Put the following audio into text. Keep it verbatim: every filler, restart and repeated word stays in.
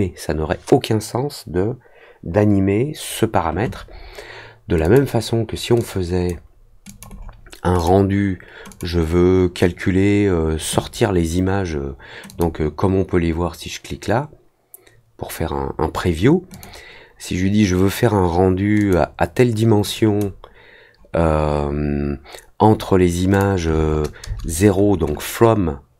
Et ça n'aurait aucun sens de d'animer ce paramètre. De la même façon que si on faisait un rendu, je veux calculer, euh, sortir les images, euh, donc euh, comme on peut les voir si je clique là, pour faire un, un preview. Si je lui dis je veux faire un rendu à, à telle dimension, euh, entre les images euh, zéro, donc from,